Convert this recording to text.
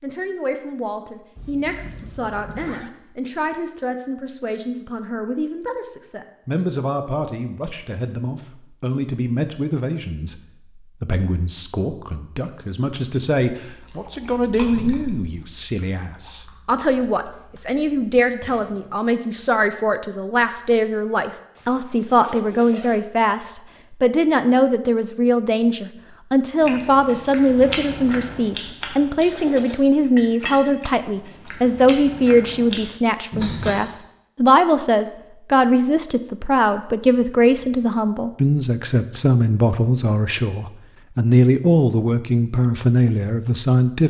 and turning away from Walter, he next sought out Enna, and tried his threats and persuasions upon her with even better success. Members of our party rush to head them off, only to be met with evasions. The penguins squawk and duck, as much as to say, "What's it got to do with you, you silly ass?" "I'll tell you what, if any of you dare to tell of me, I'll make you sorry for it to the last day of your life." Elsie thought they were going very fast, but did not know that there was real danger, until her father suddenly lifted her from her seat, and placing her between his knees, held her tightly, as though he feared she would be snatched from his grasp. The Bible says, "God resisteth the proud, but giveth grace unto the humble." Except some in bottles are ashore, and nearly all the working paraphernalia of the scientific